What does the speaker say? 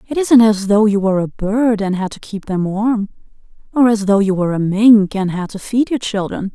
It isn't as though you were a bird and had to keep them warm, or as though you were a mink and had to feed your children.